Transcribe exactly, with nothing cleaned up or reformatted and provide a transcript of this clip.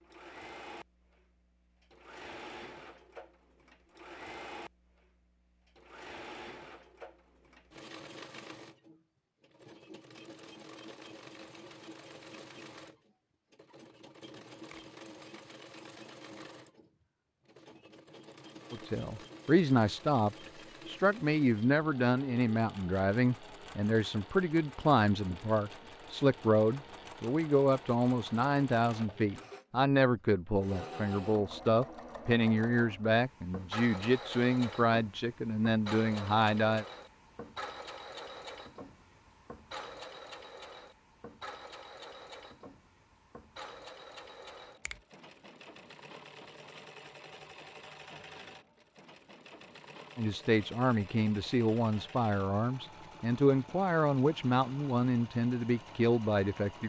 Hotel. Reason I stopped, struck me you've never done any mountain driving, and there's some pretty good climbs in the park. Slick road, where we go up to almost nine thousand feet. I never could pull that finger bowl stuff, pinning your ears back and jiu-jitsuing fried chicken and then doing a high dive. United States Army came to seal one's firearms and to inquire on which mountain one intended to be killed by defective